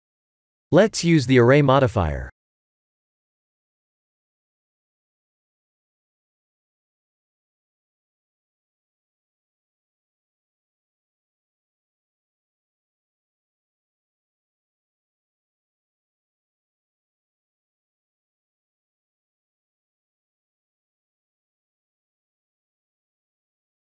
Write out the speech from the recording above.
Let's use the array modifier.